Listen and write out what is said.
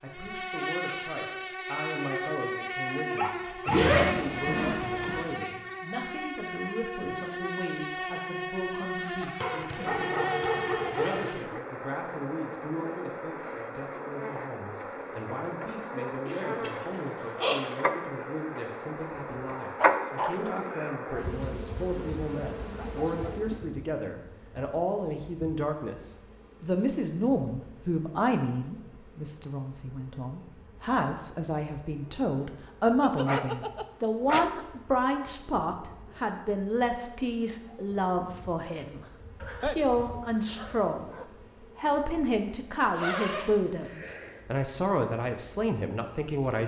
I preached the word of Christ. I and my fellows that came with me, and the Egyptians rose up to slay me. Nothing but the ripples of the waves as the broken beach repeated the record. The other tale, the grass and weeds grew over the cliffs of desolate homes, and wild beasts made their way to the homely folks who waited to live their simple happy lives. I came to this land of Britain where it was full of able men, warring fiercely together, and all in a heathen darkness. The Mrs. Norman, whom I mean, Mr. Romsey went on, has, as I have been told, a mother living. The one bright spot had been Lefty's love for him, pure and strong, helping him to carry his burdens. And I sorrow that I have slain him, not thinking what I